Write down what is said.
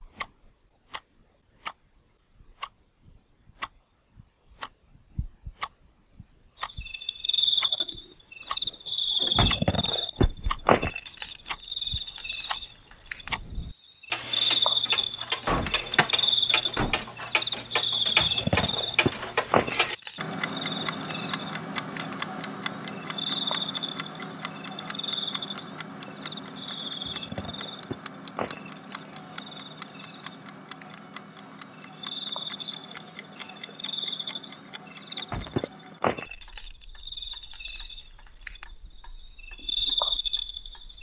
(no speech)